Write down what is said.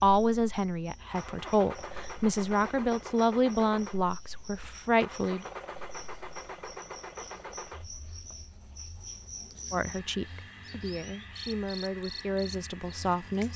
All was as Henriette had foretold. Mrs. Rockerbilt's lovely blonde locks were frightfully at her cheek. "Dear," she murmured with irresistible softness.